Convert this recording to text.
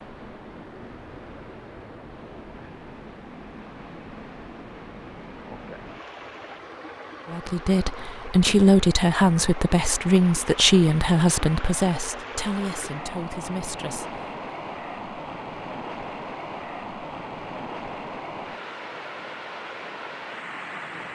Radley did, and she loaded her hands with the best rings that she and her husband possessed. Taliesin told his mistress.